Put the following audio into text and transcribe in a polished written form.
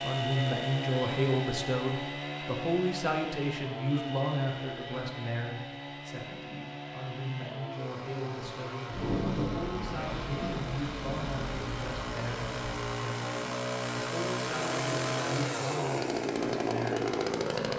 on whom the angel hail bestowed the holy salutation used long after the Blessed Mary. Second, on whom the angel hail bestowed the holy salutation used long after the Blessed Mary. Second, the holy salutation used long after the Blessed Mary.